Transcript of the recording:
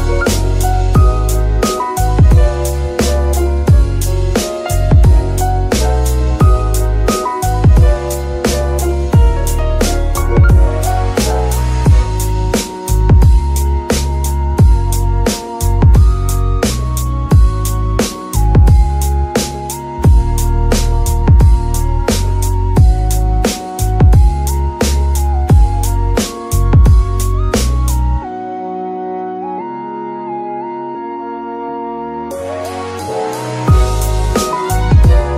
(no speech)